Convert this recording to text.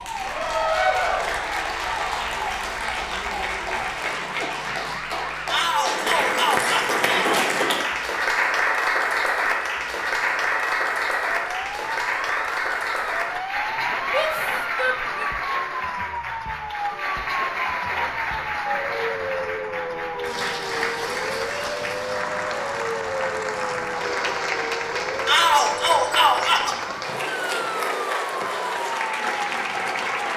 (no speech)